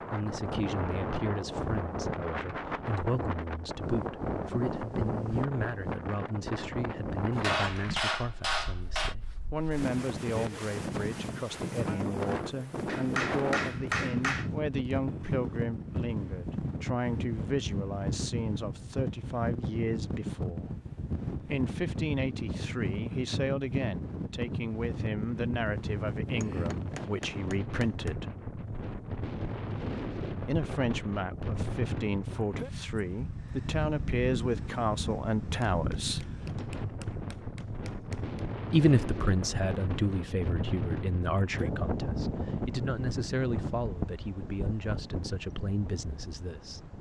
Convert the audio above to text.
On this occasion they appeared as friends, however, and welcome ones to boot, for it had been mere matter that Robin's history had been ended by Master Carfax on this day. One remembers the old grave bridge across the eddying water, and the door of the inn where the young pilgrim lingered, trying to visualize scenes of 35 years before. In 1583 he sailed again, taking with him the narrative of Ingram, which he reprinted. In a French map of 1543, the town appears with castle and towers. Even if the prince had unduly favored Hubert in the archery contest, it did not necessarily follow that he would be unjust in such a plain business as this.